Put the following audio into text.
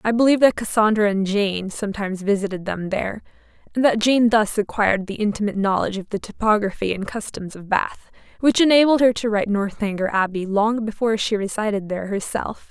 I believe that Cassandra and Jane sometimes visited them there, and that Jane thus acquired the intimate knowledge of the topography and customs of Bath, which enabled her to write Northanger Abbey long before she resided there herself.